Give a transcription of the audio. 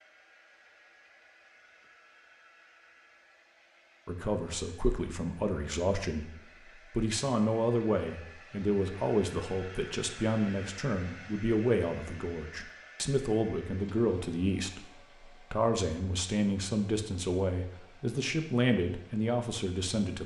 recover so quickly from utter exhaustion, but he saw no other way, and there was always the hope that just beyond the next turn would be a way out of the gorge. Smith Oldwick and the girl to the east. Tarzan was standing some distance away as the ship landed and the officer descended to